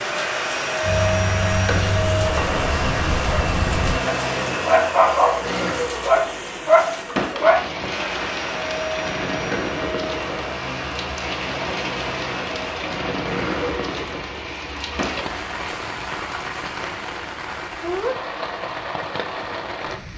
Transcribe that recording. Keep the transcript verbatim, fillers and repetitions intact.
(no speech)